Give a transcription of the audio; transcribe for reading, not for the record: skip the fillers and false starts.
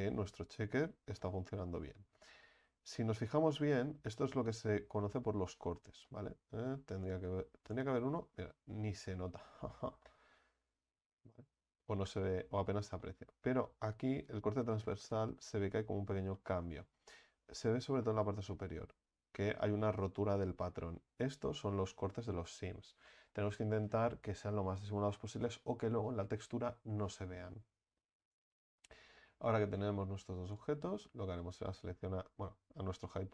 nuestro checker está funcionando bien. Si nos fijamos bien, esto es lo que se conoce por los cortes, ¿vale? Tendría que haber uno, mira, ni se nota. ¿Vale? O no se ve, o apenas se aprecia. Pero aquí el corte transversal se ve que hay como un pequeño cambio. Se ve sobre todo en la parte superior, que hay una rotura del patrón. Estos son los cortes de los seams. Tenemos que intentar que sean lo más disimulados posibles o que luego en la textura no se vean. Ahora que tenemos nuestros dos objetos, lo que haremos será seleccionar a nuestro high